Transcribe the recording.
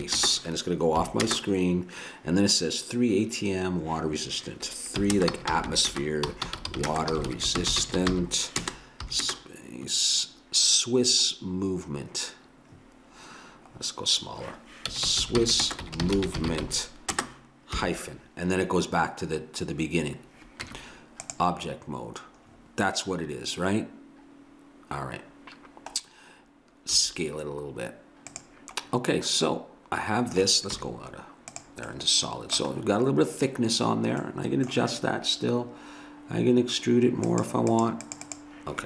and it's going to go off my screen, and then it says 3 ATM water resistant, 3 like atmosphere water resistant, space, Swiss movement. Let's go smaller. Swiss movement hyphen, and then it goes back to the beginning. Object mode. That's what it is, right? All right. Scale it a little bit. Okay, so I have this. Let's go out of there into solid. So we've got a little bit of thickness on there, and I can adjust that still. I can extrude it more if I want. Okay.